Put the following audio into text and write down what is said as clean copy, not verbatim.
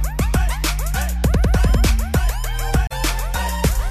(no speech)